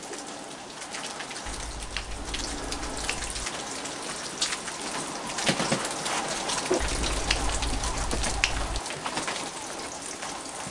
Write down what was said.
(no speech)